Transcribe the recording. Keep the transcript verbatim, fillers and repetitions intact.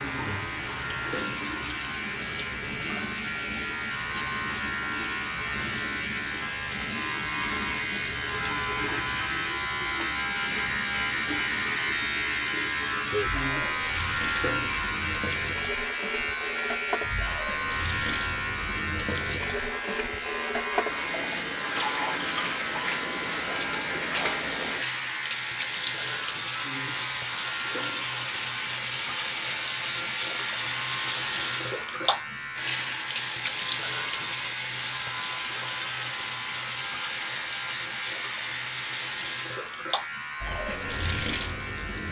(no speech)